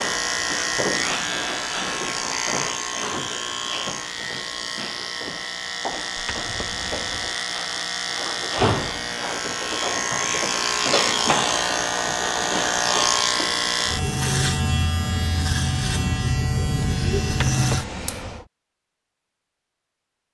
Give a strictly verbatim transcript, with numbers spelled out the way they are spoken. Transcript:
(no speech)